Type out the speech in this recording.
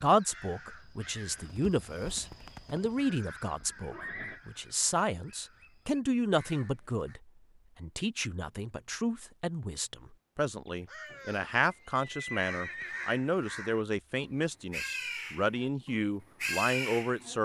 God's book, which is the universe, and the reading of God's book, which is science, can do you nothing but good, and teach you nothing but truth and wisdom. Presently, in a half-conscious manner, I noticed that there was a faint mistiness, ruddy in hue, lying over its surface.